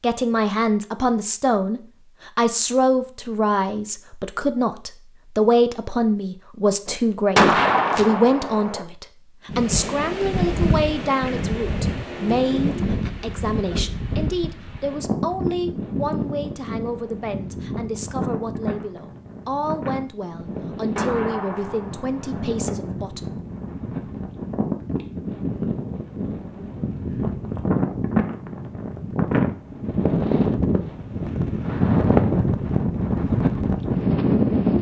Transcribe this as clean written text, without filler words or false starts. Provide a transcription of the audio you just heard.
Getting my hands upon the stone, I strove to rise, but could not. The weight upon me was too great, so we went on to it, and scrambling a little way down its root, made an examination. Indeed, there was only one way to hang over the bend and discover what lay below. All went well until we were within 20 paces of the bottom.